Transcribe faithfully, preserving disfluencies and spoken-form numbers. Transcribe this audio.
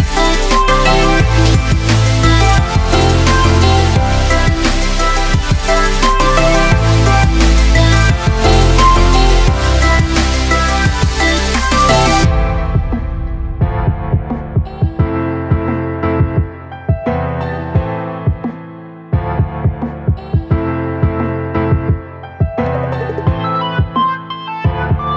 (no speech)